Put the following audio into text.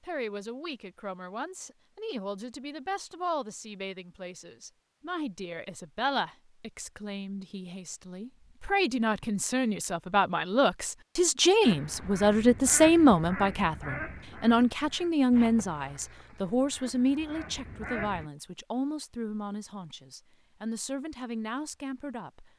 Perry was a week at Cromer once, and he holds it to be the best of all the sea-bathing places." "My dear Isabella," exclaimed he hastily, "pray do not concern yourself about my looks." "'Tis James," was uttered at the same moment by Catherine, and on catching the young men's eyes, the horse was immediately checked with a violence which almost threw him on his haunches, and the servant having now scampered up,